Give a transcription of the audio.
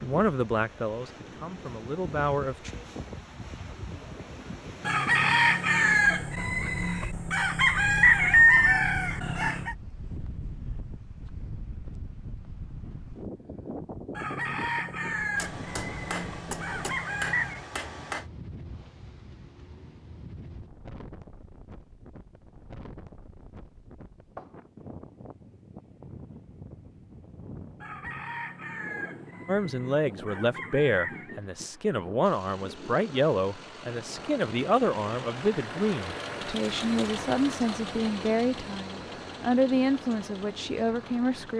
One of the blackfellows had come from a little bower of trees. Arms and legs were left bare, and the skin of one arm was bright yellow, and the skin of the other arm a vivid green. She had a sudden sense of being very tired, under the influence of which she overcame her scream.